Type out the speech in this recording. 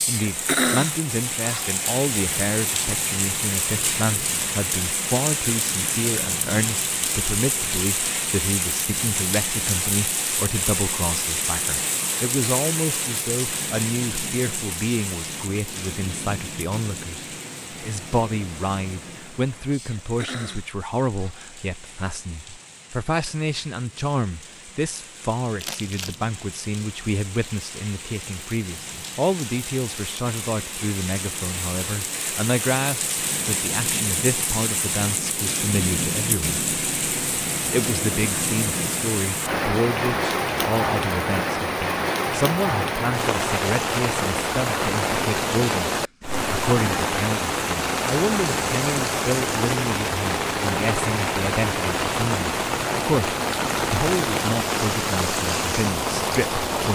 Indeed, Manton's interest in all the affairs affecting Lieutenant Fitchman had been far too sincere and earnest to permit the belief that he was seeking to wreck the company or to double-cross his backer. It was almost as though a new fearful being was created within sight of the onlookers. His body writhed, went through contortions which were horrible, yet fascinating. For fascination and charm, this far exceeded the banquet scene which we had witnessed in the taking previously. All the details were shouted out through the megaphone, however, and I grasped that the action of this part of the dance was familiar to everyone. It was the big scene of the story, toward which all other events had been. Someone had planted a cigarette case and stabbed to implicate Golden, according to Kennedy's story. I wonder if Kenny was still living with him and guessing at the identity of the criminal. Of course, the whole was not photographed from within the strip.